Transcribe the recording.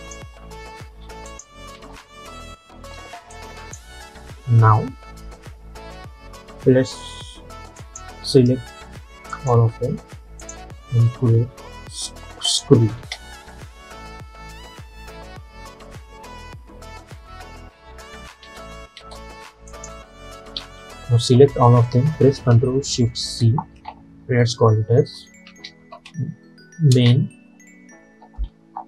Now let's select all of them and create screw. Now select all of them, press Ctrl Shift C. Let's call it as main